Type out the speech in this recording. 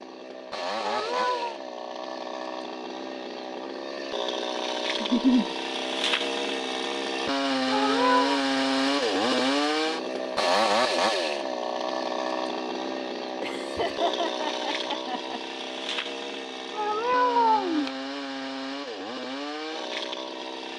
(no speech)